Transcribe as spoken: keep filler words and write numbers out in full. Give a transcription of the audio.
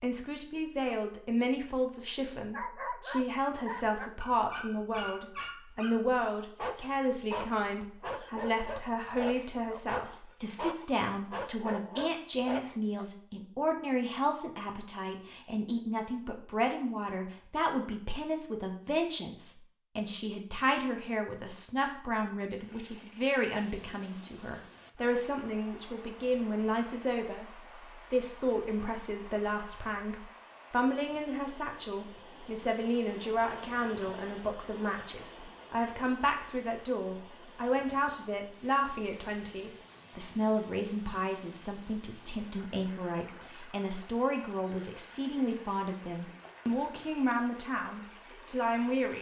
Inscrutably veiled in many folds of chiffon, she held herself apart from the world, and the world, carelessly kind, had left her wholly to herself. To sit down to one of Aunt Janet's meals in ordinary health and appetite and eat nothing but bread and water, that would be penance with a vengeance. And she had tied her hair with a snuff-brown ribbon, which was very unbecoming to her. There is something which will begin when life is over. This thought impresses the last pang. Fumbling in her satchel, Miss Evelina drew out a candle and a box of matches. I have come back through that door. I went out of it, laughing at twenty. The smell of raisin pies is something to tempt an anchorite, and the Story Girl was exceedingly fond of them. Walking round the town till I am weary.